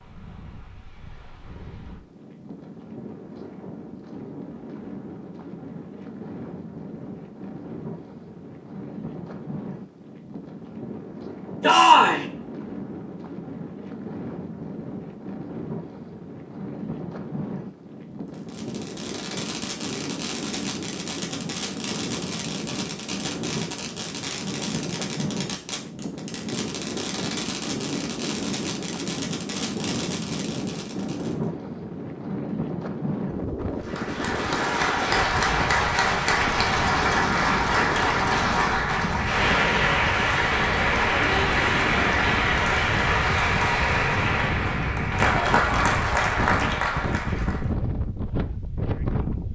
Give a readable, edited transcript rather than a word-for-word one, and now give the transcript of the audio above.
Die!